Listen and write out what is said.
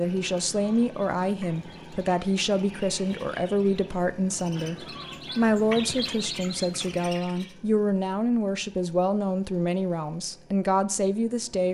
whether he shall slay me or I him, but that he shall be christened or ever we depart in sunder. My lord Sir Tristram, said Sir Galeron, your renown and worship is well known through many realms, and God save you this day